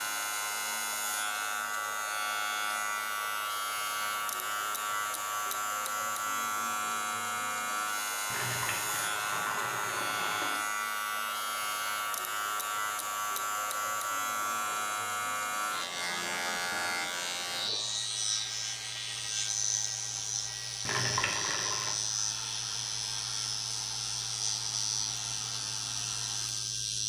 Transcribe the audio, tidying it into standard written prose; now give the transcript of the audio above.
(no speech)